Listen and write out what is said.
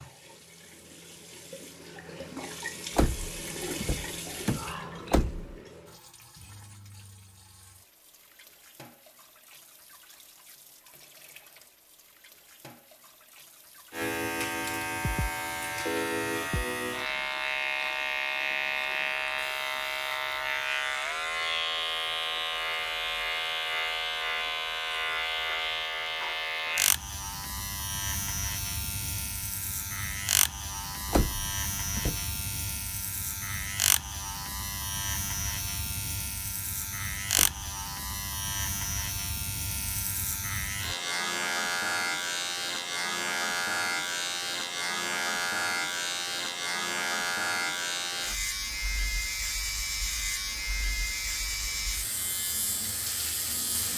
(no speech)